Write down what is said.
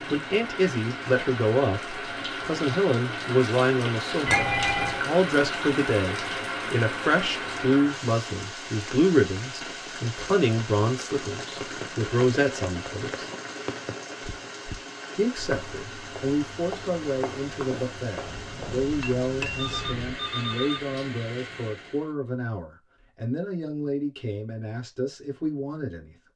When Aunt Izzy let her go up, Cousin Helen was lying on the sofa, all dressed for the day, in a fresh blue muslin with blue ribbons and cunning bronze slippers with rosettes on the toes. He accepted, and we forced our way into the buffet, where we yelled and stamped and waved our umbrellas for a quarter of an hour, and then a young lady came and asked us if we wanted anything.